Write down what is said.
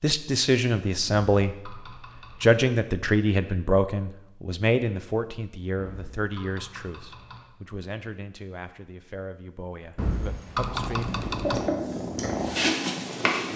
This decision of the Assembly, judging that the treaty had been broken, was made in the 14th year of the 30 Years' Truce, which was entered into after the affair of Euboea.